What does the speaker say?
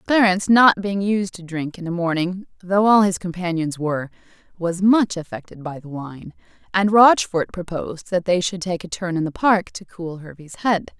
Clarence, not being used to drink in the morning, though all his companions were, was much affected by the wine, and Rochfort proposed that they should take a turn in the park to cool Hervey's head.